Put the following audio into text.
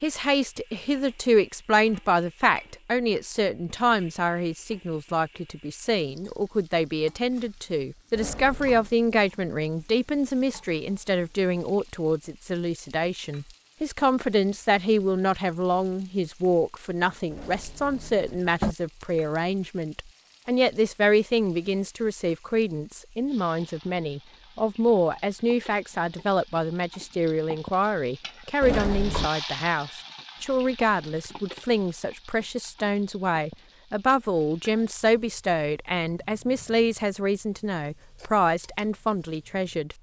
His haste hitherto explained by the fact only at certain times are his signals likely to be seen, or could they be attended to. The discovery of the engagement ring deepens a mystery instead of doing aught towards its elucidation. His confidence that he will not have long his walk for nothing rests on certain matters of prearrangement. And yet this very thing begins to receive credence, in the minds of many, of more, as new facts are developed by the magisterial inquiry carried on inside the house. Sure, regardless, would fling such precious stones away, above all, gems so bestowed, and, as Miss Lees has reason to know, prized and fondly treasured.